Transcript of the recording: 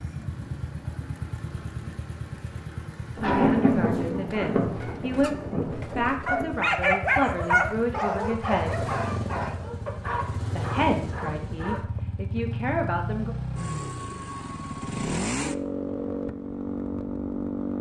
Undergarden the vent. He went back to the robber and cleverly threw it over his head. "The heads," cried he. "If you care about them,